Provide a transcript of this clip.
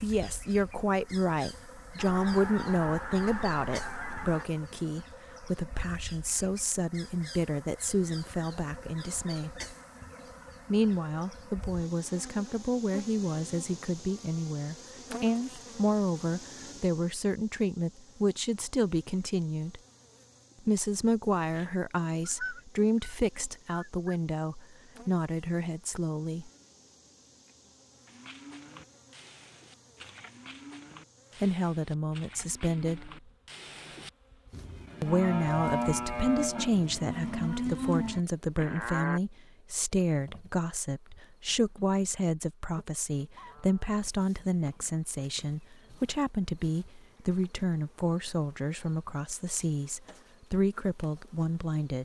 Yes, you're quite right. John wouldn't know a thing about it, broke in Key, with a passion so sudden and bitter that Susan fell back in dismay. Meanwhile, the boy was as comfortable where he was as he could be anywhere, and, moreover, there were certain treatment which should still be continued. Mrs. McGuire, her eyes dreamed fixed out the window, nodded her head slowly. And held it a moment suspended. Aware now of the stupendous change that had come to the fortunes of the Burton family, stared, gossiped, shook wise heads of prophecy, then passed on to the next sensation, which happened to be the return of 4 soldiers from across the seas, 3 crippled, 1 blinded,